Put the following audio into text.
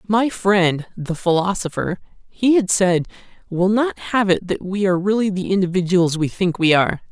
My friend, the philosopher, he had said, "We'll not have it that we are really the individuals we think we are.